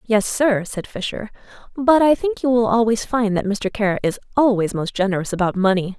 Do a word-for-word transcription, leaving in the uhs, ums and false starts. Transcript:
"Yes, sir," said Fisher, "but I think you will always find that Mister Kara is always most generous about money."